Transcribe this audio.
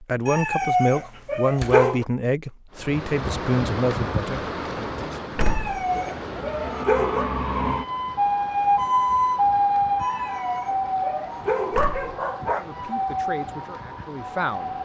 Add 1 cup of milk, 1 well-beaten egg, 3 tablespoons of melted butter. Repeat the traits which are actually found.